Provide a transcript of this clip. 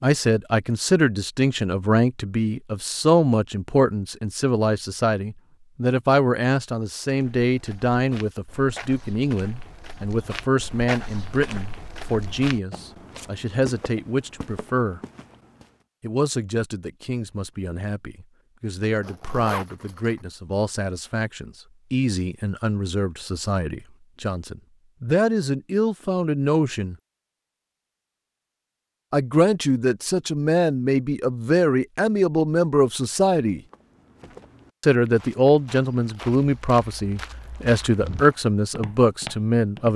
I said, I consider distinction of rank to be of so much importance in civilized society that if I were asked on the same day to dine with the first Duke in England and with the first man in Britain for genius, I should hesitate which to prefer. It was suggested that kings must be unhappy because they are deprived of the greatness of all satisfactions, easy and unreserved society. Johnson. That is an ill-founded notion. I grant you that such a man may be a very amiable member of society. Consider that the old gentleman's gloomy prophecy as to the irksomeness of books to men of